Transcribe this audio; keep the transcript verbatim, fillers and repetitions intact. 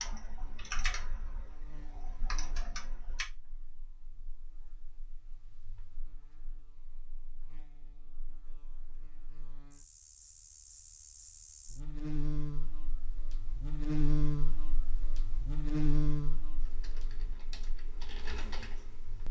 (no speech)